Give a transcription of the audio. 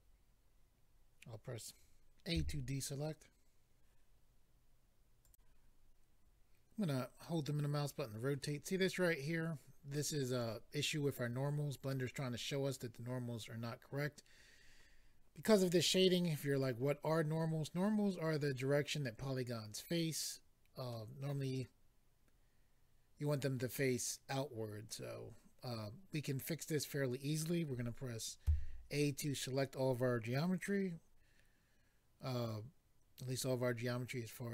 I'll press A to deselect. I'm going to hold the middle mouse button to rotate. See this right here? This is an issue with our normals. Blender's trying to show us that the normals are not correct. Because of this shading, if you're like, what are normals? Normals are the direction that polygons face. Normally, you want them to face outward. So we can fix this fairly easily. We're going to press A to select all of our geometry. At least all of our geometry as far